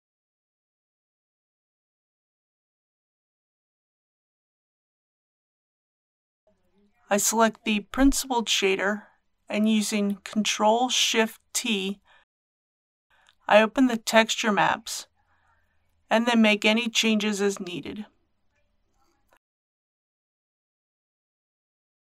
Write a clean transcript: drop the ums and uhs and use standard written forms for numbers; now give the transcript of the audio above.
I select the principled shader, and using Ctrl-Shift-T, I open the texture maps and then make any changes as needed.